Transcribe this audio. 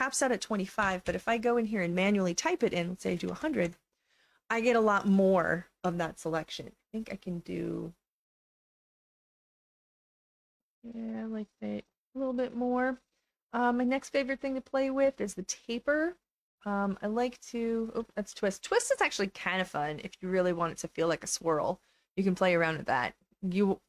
caps out at 25, but if I go in here and manually type it in, let's say I do 100, I get a lot more of that selection. I think I can do, yeah, like that, a little bit more. My next favorite thing to play with is the taper. I like to, oh, that's twist. Twist is actually kind of fun if you really want it to feel like a swirl. You can play around with that. You